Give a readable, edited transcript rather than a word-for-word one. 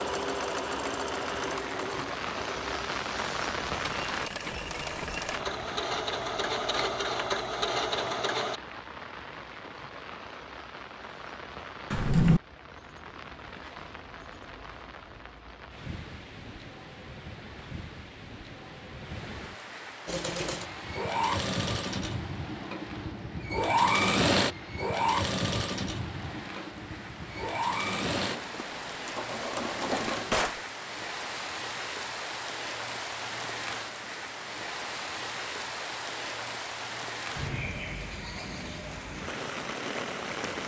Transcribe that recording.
(no speech)